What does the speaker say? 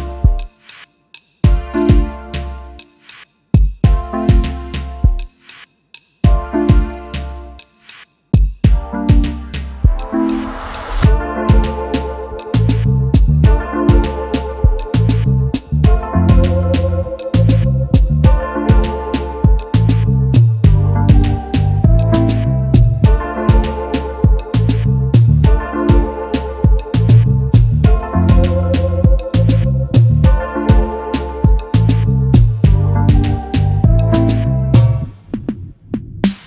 (no speech)